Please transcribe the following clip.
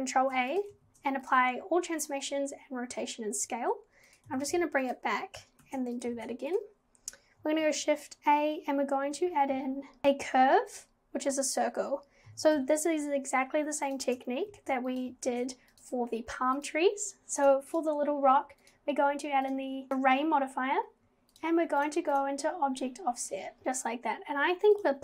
Control A and apply all transformations and rotation and scale. I'm just going to bring it back and then do that again. We're going to go Shift A and we're going to add in a curve, which is a circle. So this is exactly the same technique that we did for the palm trees. So for the little rock, we're going to add in the array modifier and we're going to go into object offset, just like that. And I think we're